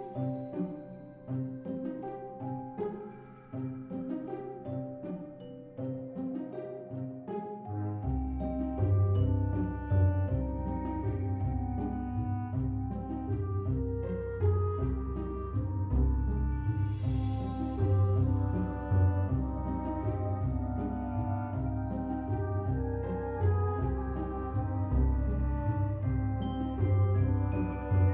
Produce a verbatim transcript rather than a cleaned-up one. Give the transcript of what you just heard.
(no speech)